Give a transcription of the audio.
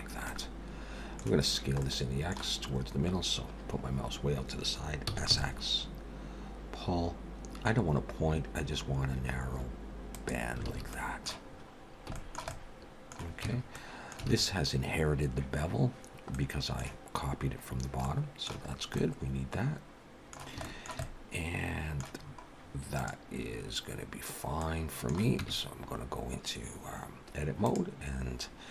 like that. I'm going to scale this in the X towards the middle, so put my mouse way out to the side, SX, pull. I don't want a point, I just want a narrow band like that. Okay, this has inherited the bevel because I copied it from the bottom, so that's good, we need that. And that is going to be fine for me, so I'm going to go into edit mode, and